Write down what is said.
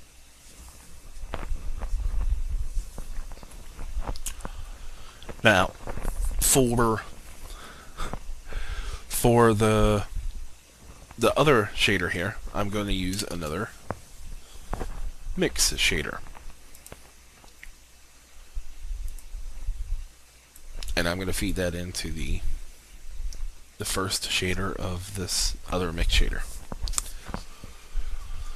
Now, for the other shader here, I'm going to use another mix shader. And I'm going to feed that into the first shader of this other mix shader.